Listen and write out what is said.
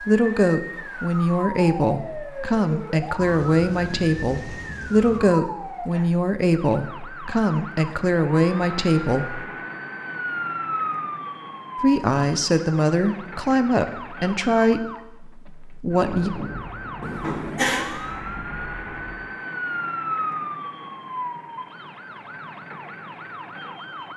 Little goat, when you are able, come and clear away my table. Little goat, when you are able, come and clear away my table. 3 Eyes, said the mother, climb up and try what you...